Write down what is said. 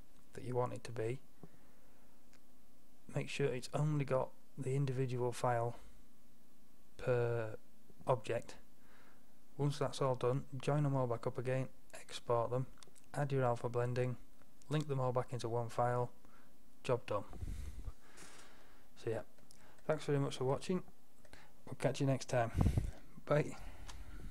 that you want it to be. Make sure it's only got the individual file per object. Once that's all done, join them all back up again, export them, add your alpha blending, link them all back into one file, job done. So yeah, thanks very much for watching. We'll catch you next time. Bye.